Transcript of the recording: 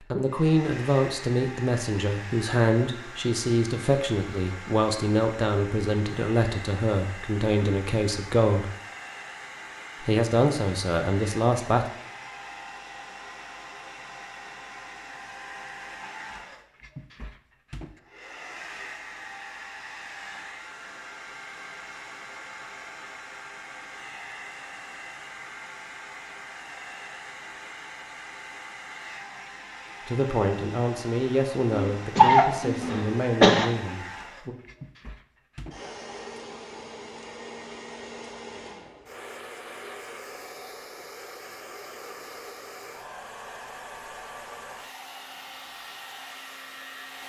And the Queen advanced to meet the messenger, whose hand she seized affectionately whilst he knelt down and presented a letter to her, contained in a case of gold. "He has done so, sir, and this last battle..." To the point, and answer me yes or no if the Queen persists in remaining with him.